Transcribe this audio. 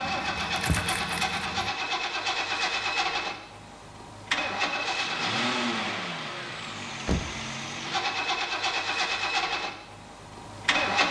(no speech)